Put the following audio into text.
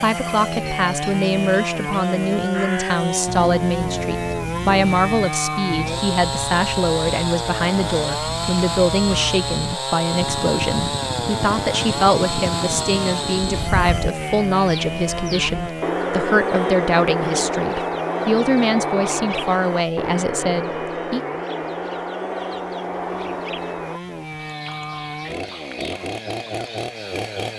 5 o'clock had passed when they emerged upon the New England town's stolid main street. By a marvel of speed, he had the sash lowered and was behind the door when the building was shaken by an explosion. He thought that she felt with him the sting of being deprived of full knowledge of his condition, the hurt of their doubting his strength. The older man's voice seemed far away as it said, "Eek."